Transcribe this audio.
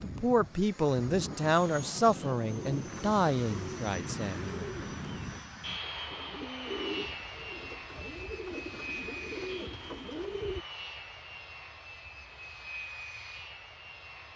"The poor people in this town are suffering and dying!" cried Samuel.